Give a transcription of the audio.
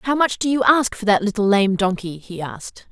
"How much do you ask for that little lame donkey?" he asked.